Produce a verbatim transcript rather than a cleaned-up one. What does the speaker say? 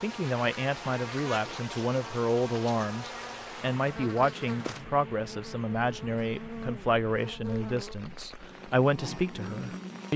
thinking that my aunt might have relapsed into one of her old alarms, and might be watching the progress of some imaginary conflagration in the distance, I went to speak to her.